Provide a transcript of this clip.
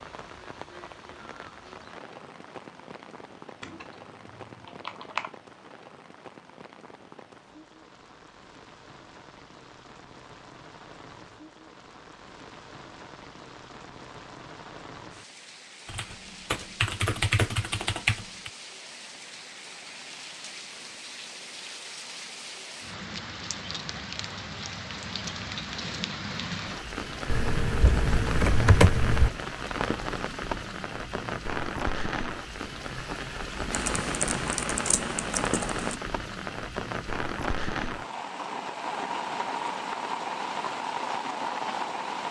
(no speech)